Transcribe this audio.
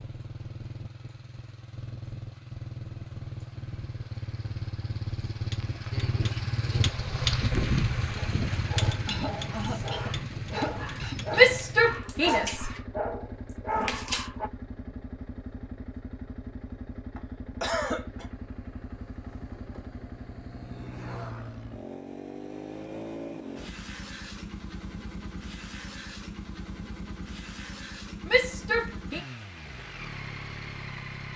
Mr. Penis! Mr. Penis!